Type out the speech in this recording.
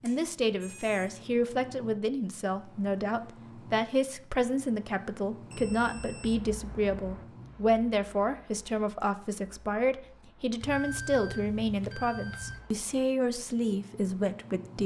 In this state of affairs, he reflected within himself, no doubt, that his presence in the capital could not but be disagreeable. When, therefore, his term of office expired, he determined still to remain in the province. You say your sleeve is wet with dew.